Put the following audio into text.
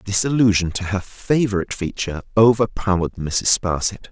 This allusion to her favourite feature overpowered Mrs. Sparsit.